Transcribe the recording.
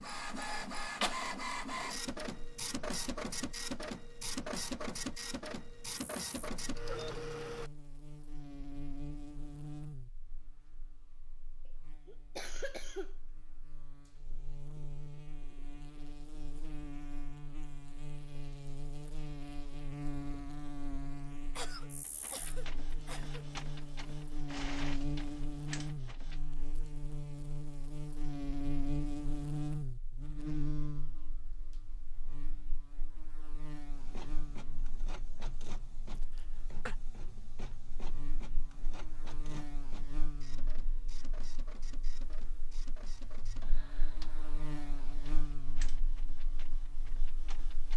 (no speech)